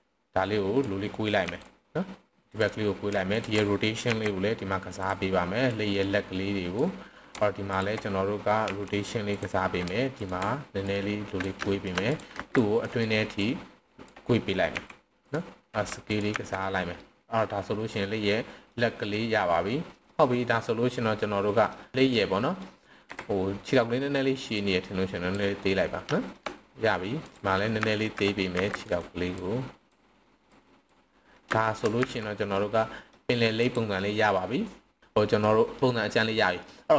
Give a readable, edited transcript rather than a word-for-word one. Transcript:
ဒါလေးကိုလိုလေးကွေးလိုက်မယ်နော်ဒီဘက်ကလေးကိုကွေးလိုက်မယ်ဒီရဲ့ rotation လေးကိုလည်းဒီမှာကစားပေးပါမယ်လက်ရဲ့လက်ကလေးတွေကိုအော်ဒီမှာလည်းကျွန်တော်တို့က rotation လေးကစားပေးမယ်ဒီမှာနည်းနည်းလေးလိုလေးကွေးပေးမယ်သူ့ကိုအတွင်းထဲထိကွေးပေးလိုက်မယ်နော်scale လေးကစားလိုက်မယ်အော်ဒါဆိုလို့ရှိရင်လက်ရဲ့လက်ကလေးရပါပြီဟုတ်ပြီဒါဆိုလို့ရှိရင်တော့ကျွန်တော်တို့ကလက်ရဲ့ပေါ့နော်ဟိုခြေထောက်လေးနည်းနည်းလေးရှည်နေရထင်လို့ရှိရင်နည်းနည်းလေးသေးလိုက်ပါနော်ရပြီဒီမှာလည်းနည်းနည်းလေးသေးပေးမယ်ခြေထောက်ကလေးကိုဒါဆိုလို့ရှိရင်တော့ကျွန်တော်တို့ကပင်လယ်လေးပုံစံလေးရပါပြီဟိုကျွန်တော်တို့ပုံစံအကျန်းလေးရပြီအဲ့တော့